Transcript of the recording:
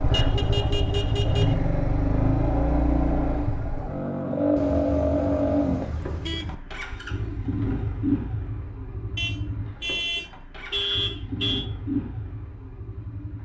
(no speech)